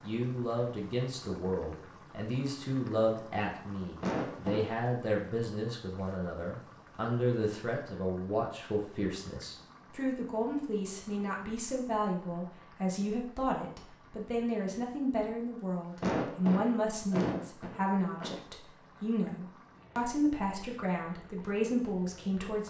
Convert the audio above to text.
You loved against the world, and these two loved at me. They had their business with one another, under the threat of a watchful fierceness. True, the Golden Fleece may not be so valuable as you have thought it, but then there is nothing better in the world, and one must needs have an object, you know. Crossing the pasture ground, the brazen bulls came towards